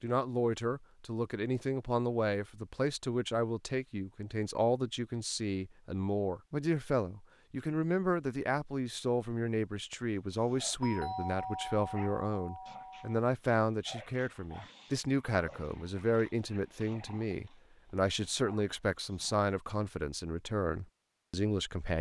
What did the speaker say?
Do not loiter to look at anything upon the way, for the place to which I will take you contains all that you can see and more. My dear fellow, you can remember that the apple you stole from your neighbor's tree was always sweeter than that which fell from your own, and then I found that she cared for me. This new catacomb is a very intimate thing to me, and I should certainly expect some sign of confidence in return. His English companion